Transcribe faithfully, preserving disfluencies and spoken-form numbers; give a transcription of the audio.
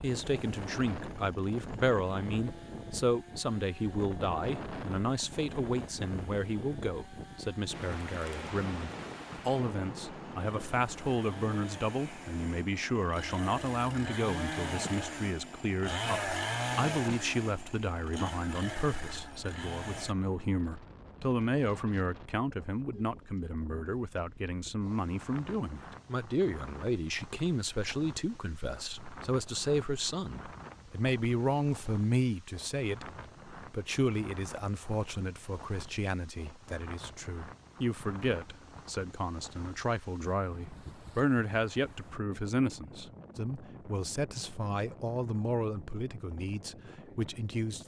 He has taken to drink, I believe, Beryl, I mean, so someday he will die, and a nice fate awaits him where he will go, said Miss Berengaria grimly. All events, I have a fast hold of Bernard's double, and you may be sure I shall not allow him to go until this mystery is cleared up. I believe she left the diary behind on purpose, said Gore with some ill humor. Tolomeo, from your account of him, would not commit a murder without getting some money from doing it. My dear young lady, she came especially to confess, so as to save her son. It may be wrong for me to say it, but surely it is unfortunate for Christianity that it is true. You forget, said Coniston, a trifle dryly. Bernard has yet to prove his innocence. Them will satisfy all the moral and political needs which induced